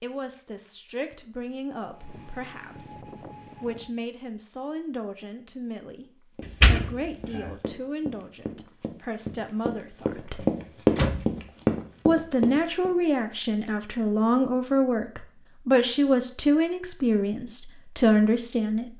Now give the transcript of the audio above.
It was this strict bringing up, perhaps, which made him so indulgent to Milly, a great deal too indulgent, her stepmother thought. It was the natural reaction after long overwork, but she was too inexperienced to understand it.